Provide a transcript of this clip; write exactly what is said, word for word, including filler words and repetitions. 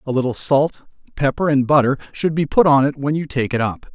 A little salt, pepper, and butter should be put on it when you take it up.